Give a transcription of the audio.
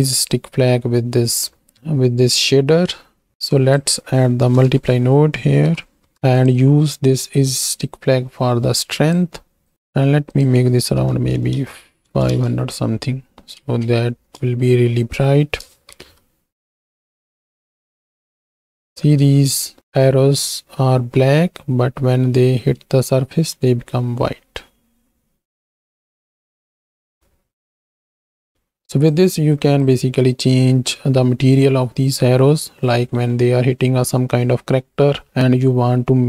stick flag with this shader. So let's add the multiply node here and use this is stick flag for the strength. And let me make this around maybe 500 something, so that will be really bright. See, these arrows are black, but when they hit the surface they become white. So with this you can basically change the material of these arrows, like when they are hitting some kind of character and you want to